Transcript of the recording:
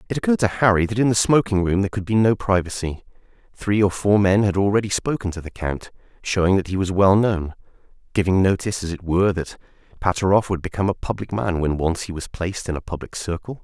It occurred to Harry that in the smoking room there could be no privacy. 3 or 4 men had already spoken to the Count, showing that he was well known, giving notice, as it were, that Pateroff would become a public man when once he was placed in a public circle.